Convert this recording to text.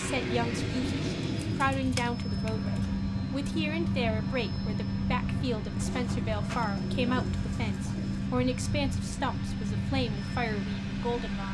said young spruces, crowding down to the roadway, with here and there a break where the back field of the Spencervale farm came out to the fence, or an expanse of stumps was aflame with fireweed and goldenrod.